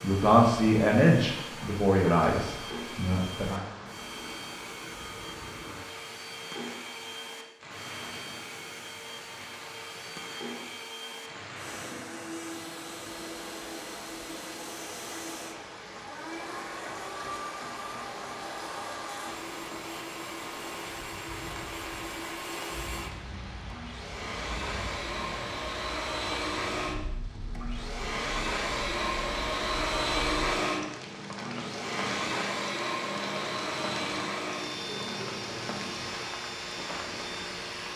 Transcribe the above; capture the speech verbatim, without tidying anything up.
You can't see an inch before your eyes.